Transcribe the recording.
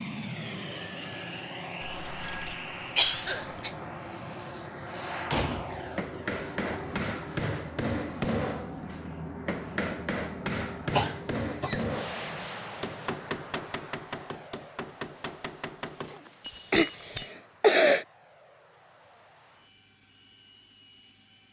(no speech)